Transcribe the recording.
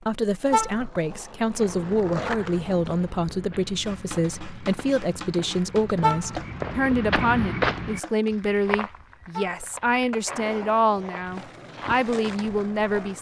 After the first outbreaks, councils of war were hurriedly held on the part of the British officers and field expeditions organized. Turned it upon him, exclaiming bitterly, "Yes, I understand it all now. I believe you will never be